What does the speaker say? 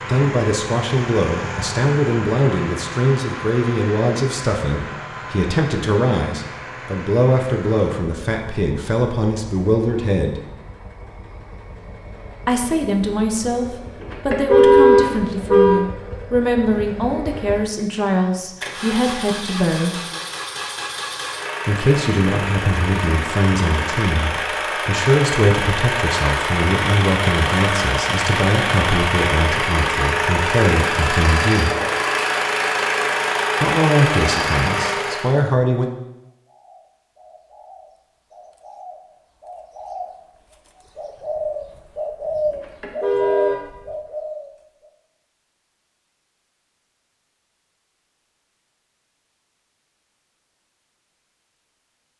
Then by the squashing blow, astounded and blinded with strings of gravy and wads of stuffing, he attempted to rise, but blow after blow from the fat pig fell upon his bewildered head. I say them to myself, but they would come differently from you, remembering all the cares and trials you had to bear. In case you do not happen to meet your friends on the team, the surest way to protect yourself from any unwelcome advances is to buy a copy of the Atlantic Monthly and carry it in view. Not long after this occurrence, Squire Hardy went...